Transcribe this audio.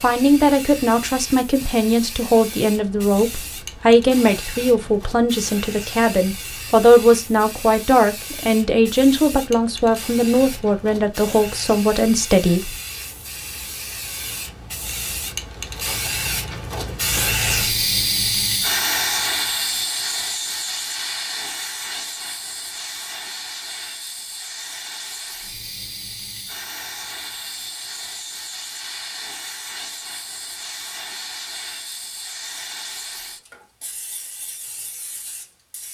Finding that I could not trust my companions to hold the end of the rope, I again made 3 or 4 plunges into the cabin, although it was now quite dark, and a gentle but long swell from the northward rendered the hulk somewhat unsteady.